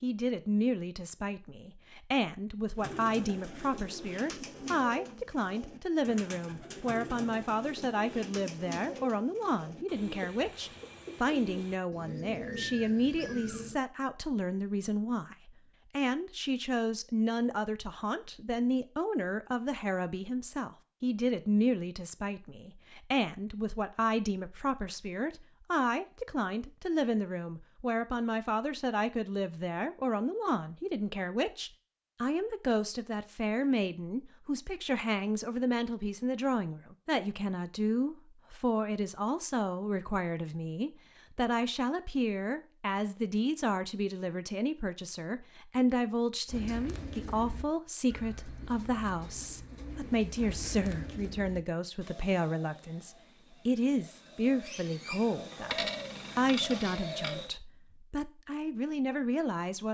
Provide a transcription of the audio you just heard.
He did it merely to spite me, and with what I deem a proper spirit I declined to live in the room, whereupon my father said I could live there or on the lawn, he didn't care which. Finding no one there, she immediately set out to learn the reason why, and she chose none other to haunt than the owner of the Harrowby himself. He did it merely to spite me, and with what I deem a proper spirit I declined to live in the room, whereupon my father said I could live there or on the lawn, he didn't care which. I am the ghost of that fair maiden whose picture hangs over the mantelpiece in the drawing-room. That you cannot do, for it is also required of me that I shall appear as the deeds are to be delivered to any purchaser, and divulge to him the awful secret of the house." "But, my dear sir," returned the ghost with a pale reluctance, "it is fearfully cold. I should not have jumped, but I really never realized what